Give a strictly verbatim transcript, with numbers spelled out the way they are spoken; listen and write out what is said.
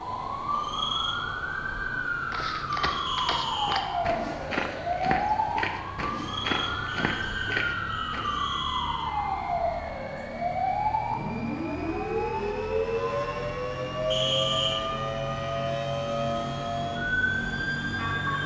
(no speech)